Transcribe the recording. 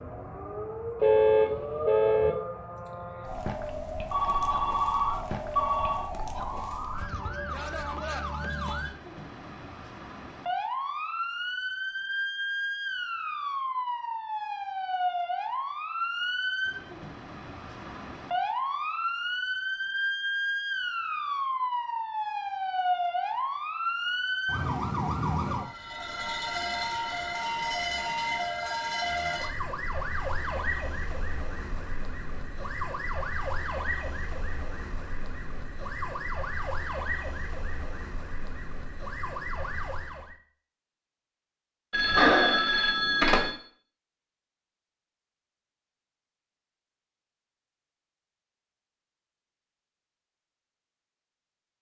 (no speech)